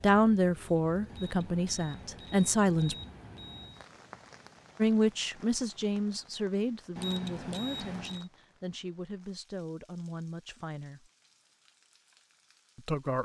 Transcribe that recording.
Down therefore the company sat, and silence, during which Mrs. James surveyed the room with more attention than she would have bestowed on one much finer.